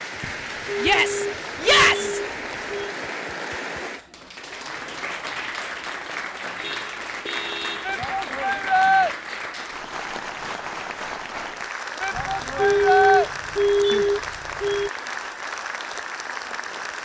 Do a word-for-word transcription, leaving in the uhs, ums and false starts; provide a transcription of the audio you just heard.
Yes! Yes!